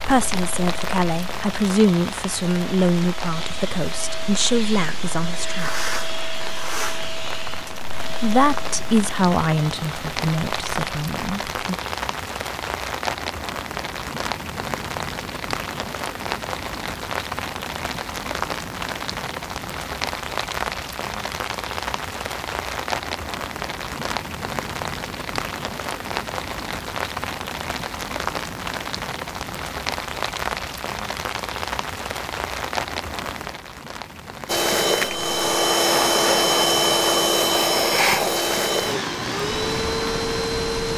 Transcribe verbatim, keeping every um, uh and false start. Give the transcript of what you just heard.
Percy has sailed for Calais, I presume for some lonely part of the coast, and Chauvelin is on his track. That is how I interpret the note, said Roman.